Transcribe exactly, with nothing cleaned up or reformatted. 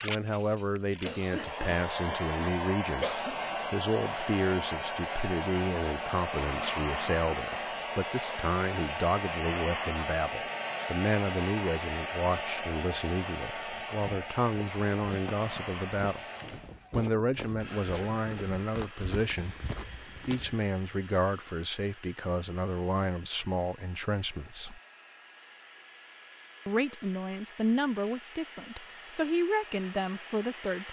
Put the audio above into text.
When, however, they began to pass into a new region, his old fears of stupidity and incompetence reassailed him. But this time he doggedly let them babble. The men of the new regiment watched and listened eagerly, while their tongues ran on in gossip of the battle. When the regiment was aligned in another position, each man's regard for his safety caused another line of small entrenchments. Great annoyance, the number was different, so he reckoned them for the third